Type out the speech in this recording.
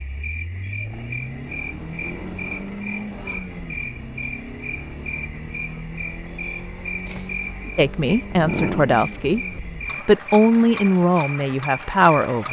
"Take me," answered Twardowski, "but only in Rome may you have power over